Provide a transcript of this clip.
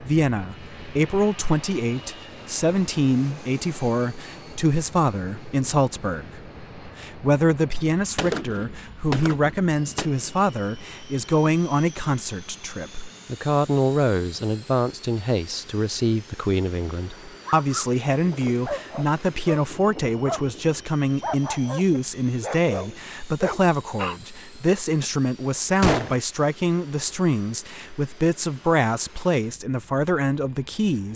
Vienna, April 28, 1784, to his father in Salzburg. Whether the pianist Richter, whom he recommends to his father, is going on a concert trip. The cardinal rose and advanced in haste to receive the Queen of England. Obviously had in view not the pianoforte, which was just coming into use in his day, but the clavichord. This instrument was sounded by striking the strings with bits of brass placed in the farther end of the keys